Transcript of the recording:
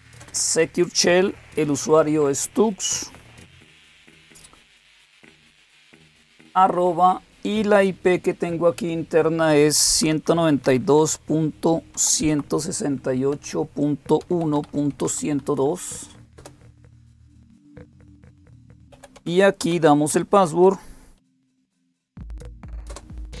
Secure Shell, el usuario es tux, @ y la IP que tengo aquí interna es 192.168.1.102 y aquí damos el password